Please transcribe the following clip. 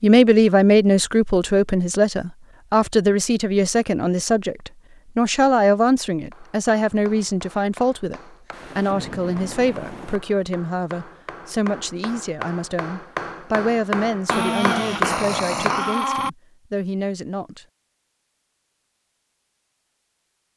You may believe I made no scruple to open his letter, after the receipt of your second on this subject, nor shall I of answering it, as I have no reason to find fault with it. An article in his favour procured him, however, so much the easier, I must own, by way of amends for the undue displeasure I took against him, though he knows it not.